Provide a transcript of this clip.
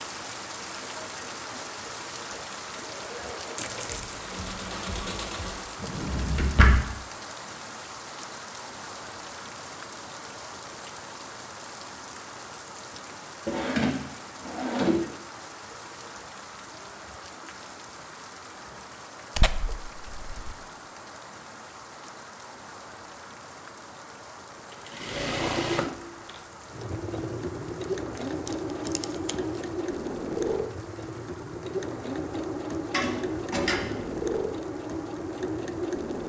(no speech)